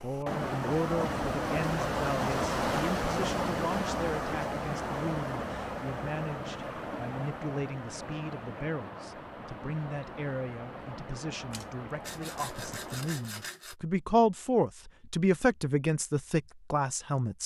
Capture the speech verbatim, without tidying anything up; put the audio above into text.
or in order for the ends of Valdes to be in position to launch their attack against the moon, we have managed, by manipulating the speed of the barrels, to bring that area into position directly opposite the moon, could be called forth to be effective against the thick glass helmets.